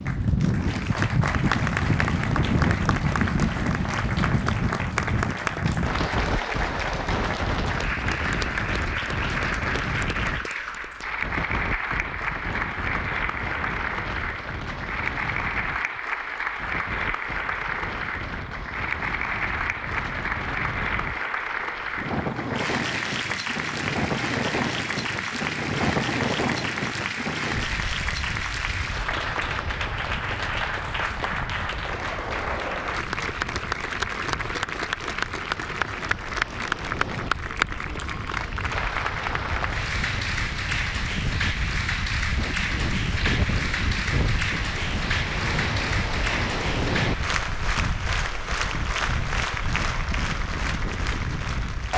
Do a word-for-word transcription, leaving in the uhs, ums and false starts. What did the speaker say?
(no speech)